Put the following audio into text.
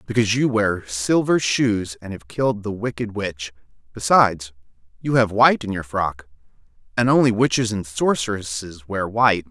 because you wear silver shoes and have killed the wicked witch. Besides, you have white in your frock, and only witches and sorceresses wear white.